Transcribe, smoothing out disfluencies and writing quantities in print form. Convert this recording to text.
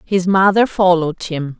His mother followed him.